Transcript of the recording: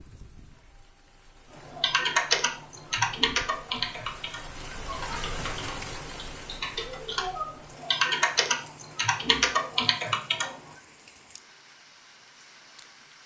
(no speech)